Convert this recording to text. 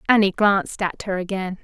Annie glanced at her again.